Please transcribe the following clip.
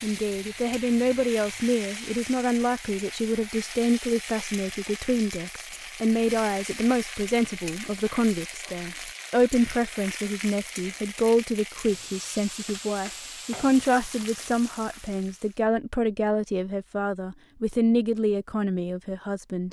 Indeed, if there had been nobody else near, it is not unlikely that she would have disdainfully fascinated the 'tween decks, and made eyes at the most presentable of the convicts there. Open preference for his nephew had galled to the quick his sensitive wife, who contrasted with some heart-pangs the gallant prodigality of her father with the niggardly economy of her husband.